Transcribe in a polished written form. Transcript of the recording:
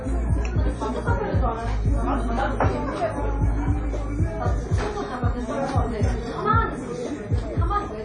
(no speech)